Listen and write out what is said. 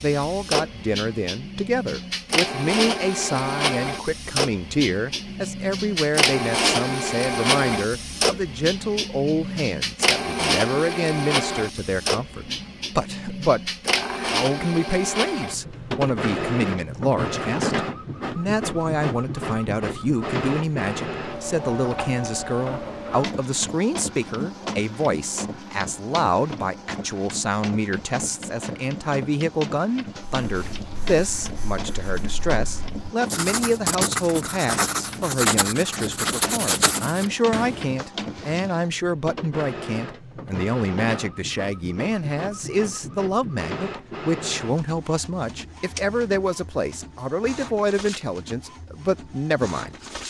They all got dinner then together, with many a sigh and quick-coming tear, as everywhere they met some sad reminder of the gentle old hands that would never again minister to their comfort. But how can we pay slaves? One of the committeemen at large asked. And that's why I wanted to find out if you can do any magic, said the little Kansas girl. Out of the screen speaker, a voice, as loud by actual sound meter tests as an anti-vehicle gun, thundered. This, much to her distress, left many of the household tasks for her young mistress to perform. I'm sure I can't, and I'm sure Button Bright can't. And the only magic the Shaggy Man has is the love magnet, which won't help us much. If ever there was a place utterly devoid of intelligence, but never mind.